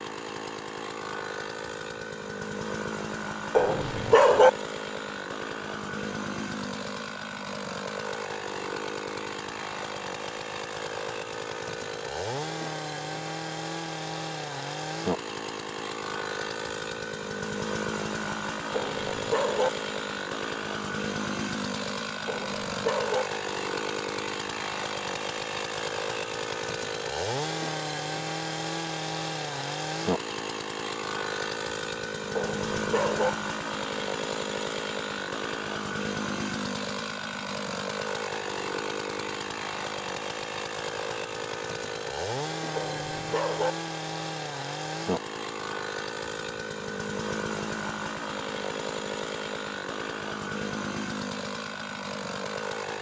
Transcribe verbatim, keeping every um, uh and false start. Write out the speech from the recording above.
(no speech)